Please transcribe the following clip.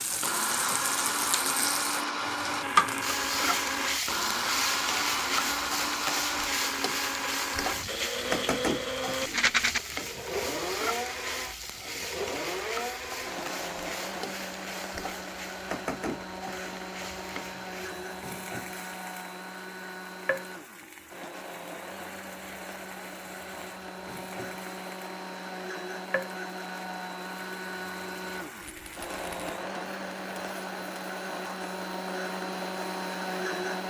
(no speech)